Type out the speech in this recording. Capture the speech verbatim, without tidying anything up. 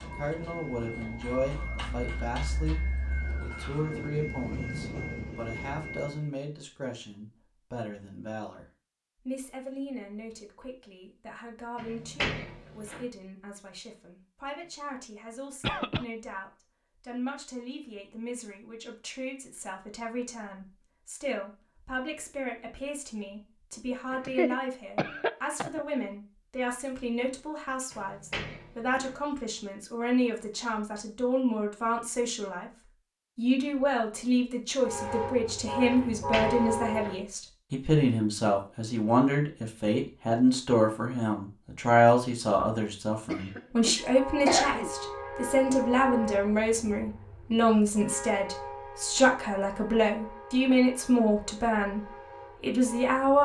Cardinal would have enjoyed a fight vastly with two or three opponents, but a half dozen made discretion better than valor. Miss Evelina noted quickly that her garbing too was hidden as by chiffon. Private Charity has also, no doubt, done much to alleviate the misery which obtrudes itself at every turn. Still, public spirit appears to me to be hardly alive here. As for the women, they are simply notable housewives, without accomplishments or any of the charms that adorn more advanced social life. You do well to leave the choice of the bridge to him whose burden is the heaviest. He pitied himself as he wondered if fate had in store for him the trials he saw others suffering. When she opened the chest, the scent of lavender and rosemary, long since dead, struck her like a blow. Few minutes more to burn. It was the hour